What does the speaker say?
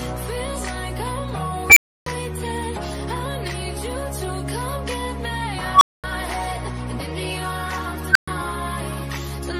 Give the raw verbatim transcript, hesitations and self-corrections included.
(no speech)